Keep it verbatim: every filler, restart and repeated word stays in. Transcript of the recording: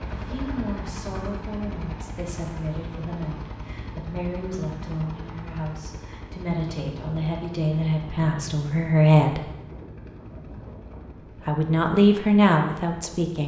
Even more sorrowful once they separated for the night, and Mary was left alone in her house to meditate on the heavy day that had passed over her head. I would not leave her now without speaking.